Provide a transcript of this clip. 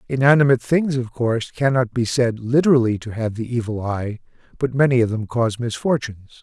Inanimate things, of course, cannot be said literally to have the evil eye, but many of them cause misfortunes.